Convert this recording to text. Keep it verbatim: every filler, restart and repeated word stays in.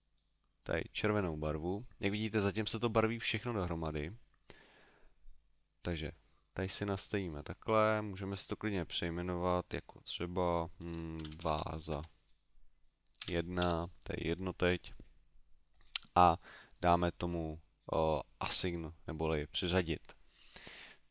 tady červenou barvu. Jak vidíte, zatím se to barví všechno dohromady. Takže tady si nastavíme takhle, můžeme si to klidně přejmenovat jako třeba hmm, váza jedna, to je jedno teď. A dáme tomu o, assign, neboli přiřadit.